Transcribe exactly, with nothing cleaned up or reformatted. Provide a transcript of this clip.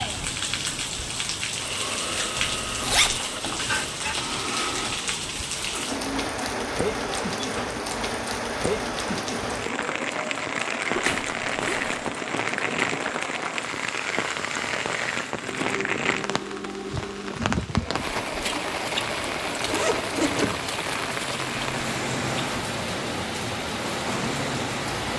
(no speech)